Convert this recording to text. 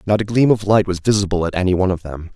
Not a gleam of light was visible at any one of them.